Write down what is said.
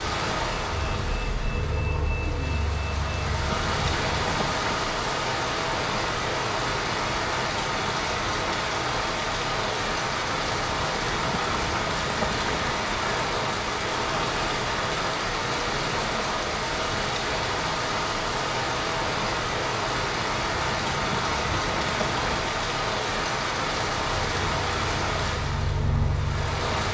(no speech)